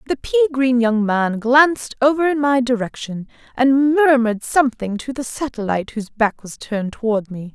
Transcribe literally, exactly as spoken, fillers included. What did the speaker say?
The pea-green young man glanced over in my direction and murmured something to the satellite whose back was turned toward me.